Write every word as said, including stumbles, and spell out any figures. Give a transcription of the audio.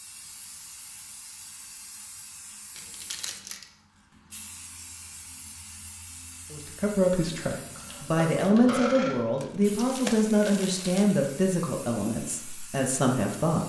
To cover up his tracks. By the elements of the world, the apostle does not understand the physical elements, as some have thought.